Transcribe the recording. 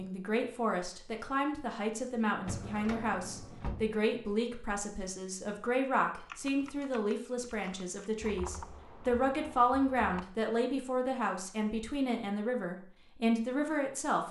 the great forest that climbed the heights of the mountains behind their house, the great bleak precipices of gray rock seen through the leafless branches of the trees, the rugged falling ground that lay before the house and between it and the river itself